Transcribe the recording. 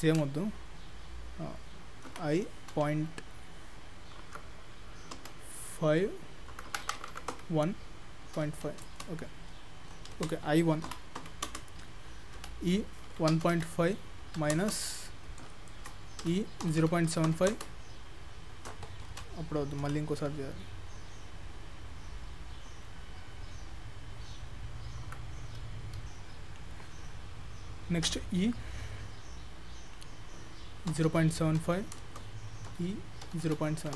Same వద్దు, I 0.5 1.5 okay okay I1 ఈ 1.5 minus ఈ 0.75 అప్పుడు వద్దు, మళ్ళీ ఇంకోసారి చేయాలి. నెక్స్ట్ ఈ 0.75 ఈ 0.75